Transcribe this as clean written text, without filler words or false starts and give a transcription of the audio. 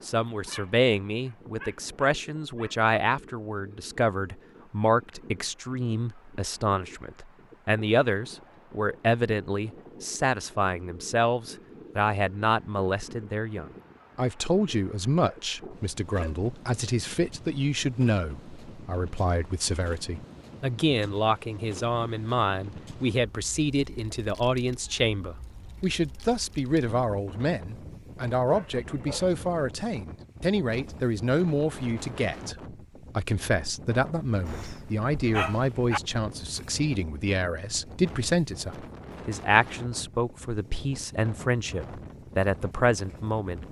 Some were surveying me with expressions which I afterward discovered marked extreme astonishment, and the others were evidently satisfying themselves that I had not molested their young. "I've told you as much, Mr. Grundle, as it is fit that you should know," I replied with severity. Again locking his arm in mine, we had proceeded into the audience chamber. "We should thus be rid of our old men, and our object would be so far attained. At any rate, there is no more for you to get." I confess that at that moment, the idea of my boy's chance of succeeding with the heiress did present itself. His actions spoke for the peace and friendship that at the present moment